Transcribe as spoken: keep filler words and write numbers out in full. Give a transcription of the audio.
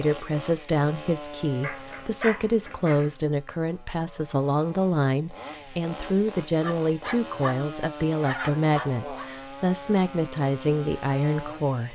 presses down his key, the circuit is closed and a current passes along the line and through the generally two coils of the electromagnet, thus magnetizing the iron core.